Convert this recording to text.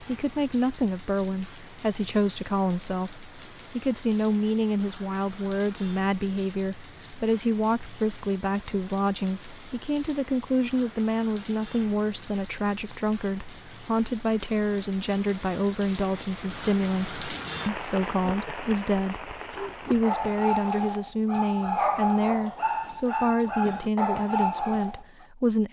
He could make nothing of Berwin, as he chose to call himself. He could see no meaning in his wild words and mad behavior, but as he walked briskly back to his lodgings, he came to the conclusion that the man was nothing worse than a tragic drunkard, haunted by terrors engendered by overindulgence in stimulants, so-called, was dead. He was buried under his assumed name, and there, so far as the obtainable evidence went, was an